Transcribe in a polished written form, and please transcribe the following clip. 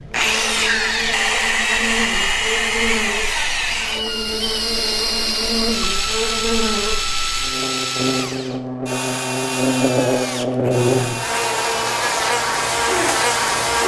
(no speech)